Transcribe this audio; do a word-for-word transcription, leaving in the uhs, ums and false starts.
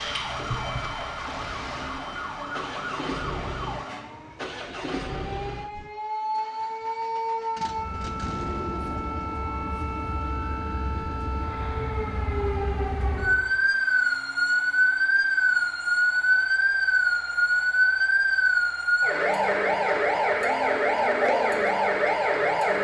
(no speech)